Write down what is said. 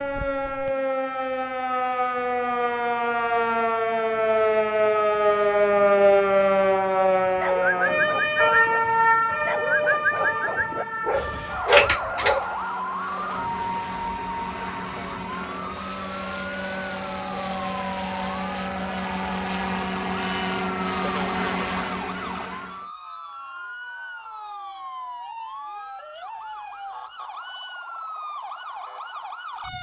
(no speech)